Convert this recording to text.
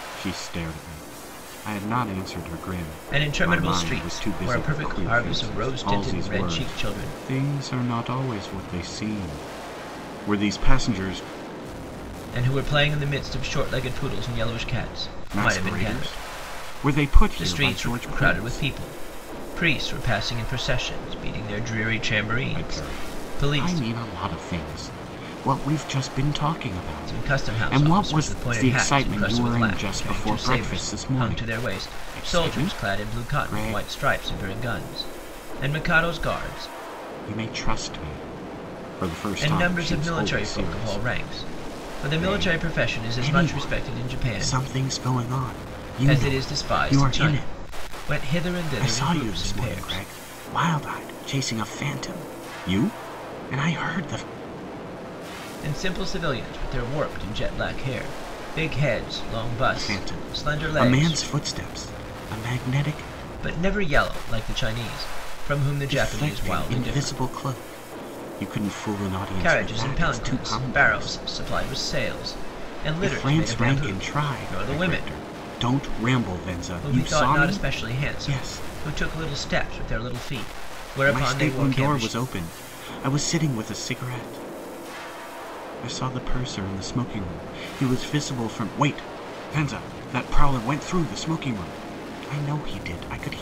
She stared at me. I had not answered her grin. And interminable streets, where a perfect harvest of rose-tinted, red-cheeked children. Things are not always what they seem. Were these passengers... and who were playing in the midst of short-legged poodles and yellowish cats, might have been gathered. Were they put here by George Prince? The streets were crowded with people. Priests were passing in processions, beating their dreary tambourines. Police. I mean a lot of things. What we've just been talking about. Some custom house and what was the excitement you were in just before breakfast this morning? Hung to their waist, soldiers clad in blue cotton with white stripes and bearing guns, and Mikado's guards. You may trust me. For the first time, and numbers of military folk of all ranks. For the military profession is as much respected in Japan. Something's going on. As it is despised in China. Went hither and thither. I saw you this morning, Greg. Wild-eyed, chasing a phantom. You? And I heard the... and simple civilians with their warped and jet-black hair, big heads, long busts, slender legs. A man's footsteps, a magnetic... but never yellow like the Chinese, from whom the Japanese wildly invisible cloak. You couldn't fool an audience. Carriages and palanquins, barrows supplied with sails, and litters made of bamboo. Nor the women. Don't ramble, Venza. Whom he thought not especially handsome. Yes. Who took little steps with their little feet, whereupon they wore door was open. I was sitting with a cigarette. I saw the purser in the smoking room. He was visible from... Wait! Venza, that prowler went through the smoking room. I know he did. I could